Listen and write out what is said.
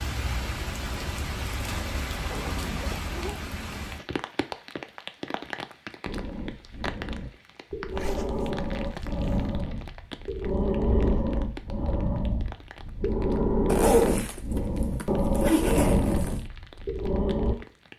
(no speech)